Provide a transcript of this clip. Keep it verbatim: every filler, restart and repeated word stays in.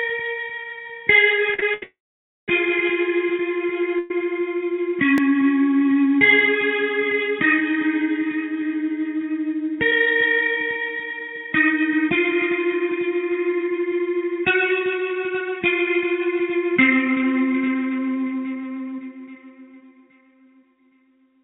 (no speech)